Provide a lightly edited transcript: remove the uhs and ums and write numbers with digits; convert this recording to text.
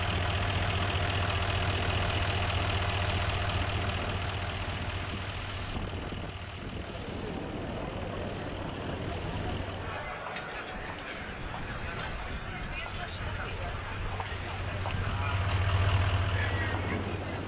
(no speech)